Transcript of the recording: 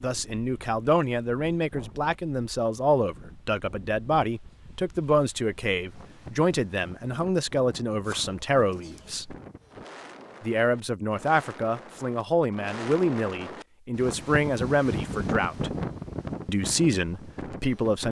Thus, in New Caledonia, the Rainmakers blackened themselves all over, dug up a dead body, took the bones to a cave, jointed them, and hung the skeleton over some taro leaves. The Arabs of North Africa fling a holy man willy-nilly into a spring as a remedy for drought. Due season, the people of